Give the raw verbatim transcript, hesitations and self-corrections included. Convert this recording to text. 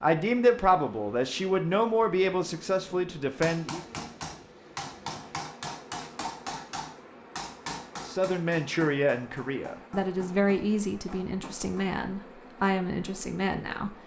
I deemed it probable that she would no more be able successfully to defend southern Manchuria and Korea. That it is very easy to be an interesting man. I am an interesting man now.